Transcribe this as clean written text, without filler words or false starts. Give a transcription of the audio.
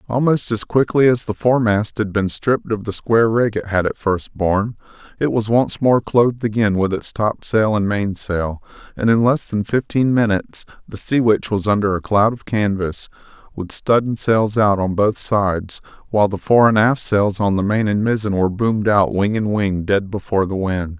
Almost as quickly as the foremast had been stripped of the square rig it had at first borne, it was once more clothed again with its topsail and mainsail, and in less than 15 minutes the Sea Witch was under a cloud of canvas, with studding sails out on both sides, while the fore and aft sails on the main and mizzen were boomed out wing and wing dead before the wind.